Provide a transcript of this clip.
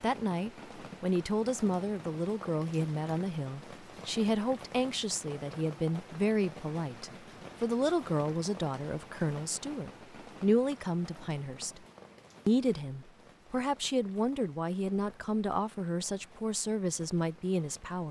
That night, when he told his mother of the little girl he had met on the hill, she had hoped anxiously that he had been very polite, for the little girl was a daughter of Colonel Stewart, newly come to Pinehurst. Needed him. Perhaps she had wondered why he had not come to offer her such poor service as might be in his power.